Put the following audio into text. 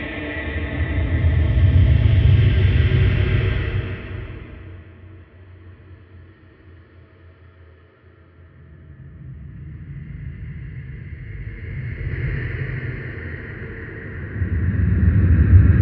(no speech)